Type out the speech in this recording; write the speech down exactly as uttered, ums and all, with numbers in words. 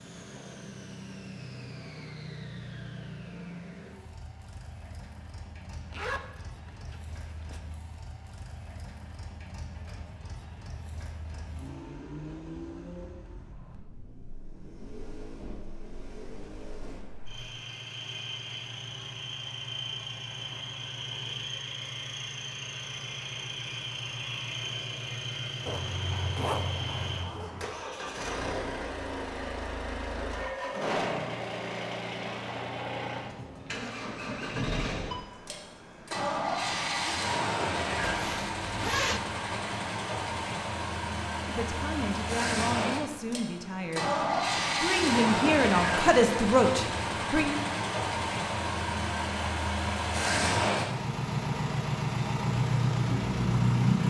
Soon be tired. Bring him here and I'll cut his throat. Bring...